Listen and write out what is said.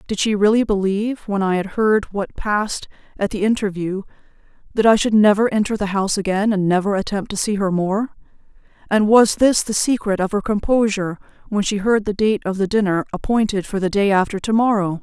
Did she really believe, when I had heard what passed at the interview, that I should never enter the house again and never attempt to see her more? And was this the secret of her composure when she heard the date of the dinner appointed for the day after tomorrow?